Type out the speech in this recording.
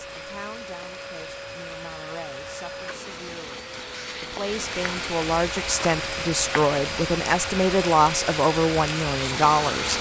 The town down the coast near Monterey suffered severely, the place being to a large extent destroyed, with an estimated loss of over $1 million.